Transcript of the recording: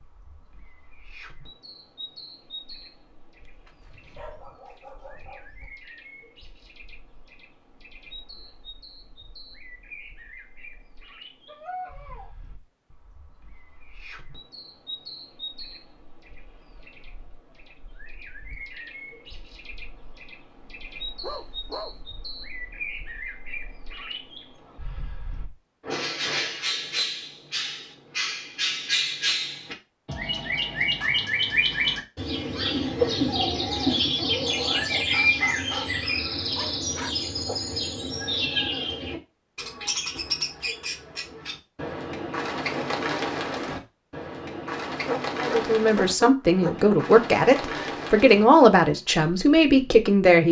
Remember something and go to work at it, forgetting all about his chums who may be kicking their heels.